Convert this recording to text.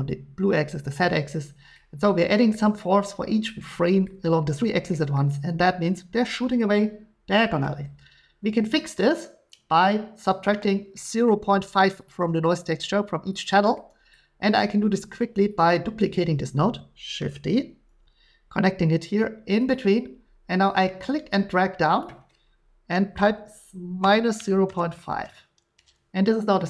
the blue axis, the Z axis. And so we're adding some force for each frame along the 3 axes at once, and that means they're shooting away diagonally. We can fix this by subtracting 0.5 from the noise texture from each channel. And I can do this quickly by duplicating this node, Shift-D, connecting it here in between. And now I click and drag down and type -0.5. And this is now the